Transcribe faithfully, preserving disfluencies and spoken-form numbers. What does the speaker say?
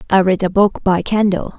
I read a book by Kindle.